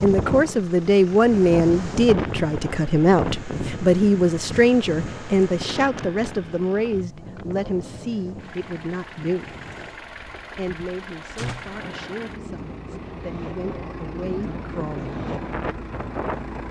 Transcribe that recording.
In the course of the day, one man did try to cut him out, but he was a stranger, and the shout the rest of them raised let him see it would not do, and made him so far ashamed besides that he went away crawling.